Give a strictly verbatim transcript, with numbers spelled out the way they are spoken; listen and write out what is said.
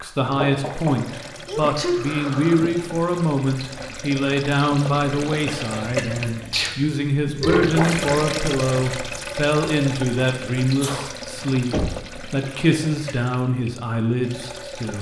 the highest point, but being weary for a moment, he lay down by the wayside and, using his burden for a pillow, fell into that dreamless sleep that kisses down his eyelids still.